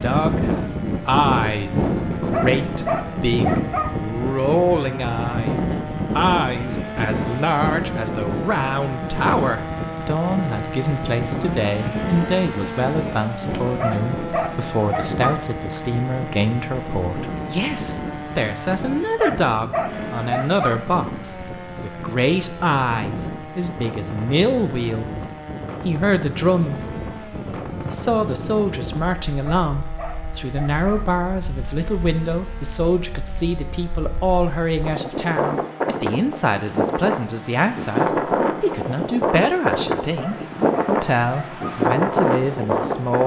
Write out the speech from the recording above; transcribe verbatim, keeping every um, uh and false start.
Dark eyes. Great big rolling eyes. Eyes as large as the round tower. Dawn had given place to day, and day was well advanced toward noon before the stout little steamer gained her port. Yes, there sat another dog on another box, with great eyes as big as mill wheels. He heard the drums. He saw the soldiers marching along. Through the narrow bars of his little window, the soldier could see the people all hurrying out of town. If the inside is as pleasant as the outside, he could not do better, I should think. Hotel. He went to live in a small